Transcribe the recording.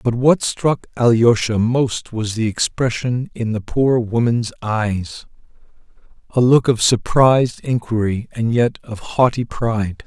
But what struck Alyosha most was the expression in the poor woman's eyes, a look of surprised inquiry and yet of haughty pride.